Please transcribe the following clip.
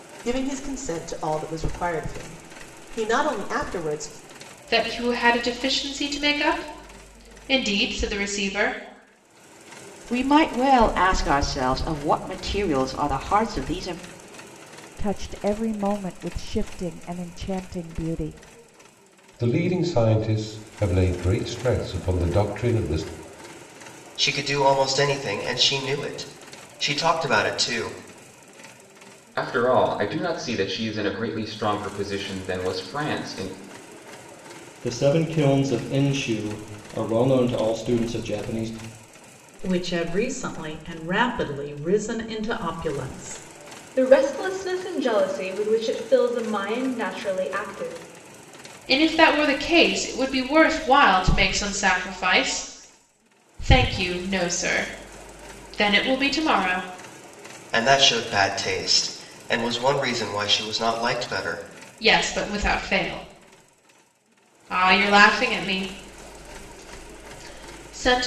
giving his consent to all that was required of him. He not only afterwards... That you had a deficiency to make up? Indeed, said the receiver. We might well ask ourselves of what materials are the hearts of these... touched every moment with shifting and enchanting beauty. The leading scientists have laid great stress upon the doctrine of this. She could do almost anything, and she knew it. She talked about it, too. After all, I do not see that she is in a greatly stronger position than was France in... The 7 kilns of Enshu are well known to all students of Japanese, which have recently and rapidly risen into opulence. The restlessness and jealousy with which it fills a mind naturally active. And if that were the case, it would be worthwhile to make some sacrifice. Thank you, no, sir. Then it will be tomorrow. And that showed bad taste, and was one reason why she was not liked better. Yes, but without fail. Ah, you're laughing at me.